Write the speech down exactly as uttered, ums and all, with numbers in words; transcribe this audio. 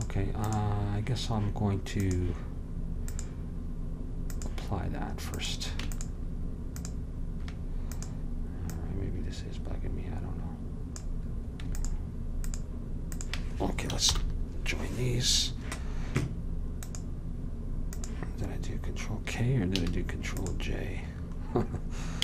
Okay, uh, I guess I'm going to apply that first. Alright, maybe this is bugging me, I don't know. Okay, let's join these. Did I do Control K or did I do Control J?